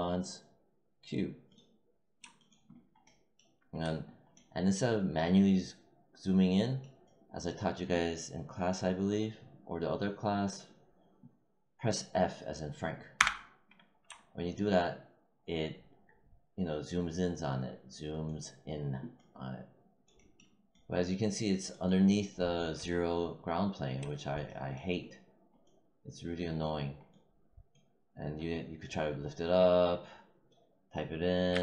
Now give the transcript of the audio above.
bonds Q. And instead of manually zooming in, as I taught you guys in class, I believe, or the other class, press F as in Frank. When you do that, it zooms in on it. But as you can see, it's underneath the 0 ground plane, which I hate. It's really annoying. And you could try to lift it up, type it in.